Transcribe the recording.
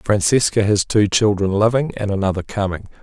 Francesca has 2 children living and another coming.